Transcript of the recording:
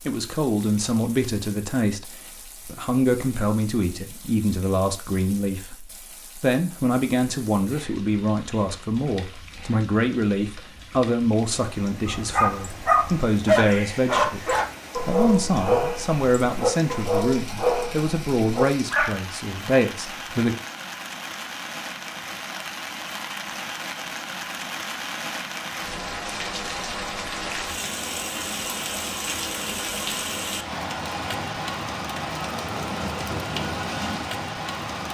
It was cold and somewhat bitter to the taste, but hunger compelled me to eat it, even to the last green leaf. Then, when I began to wonder if it would be right to ask for more, to my great relief, other more succulent dishes followed, composed of various vegetables. At one side, somewhere about the centre of the room, there was a broad raised place, or dais, with a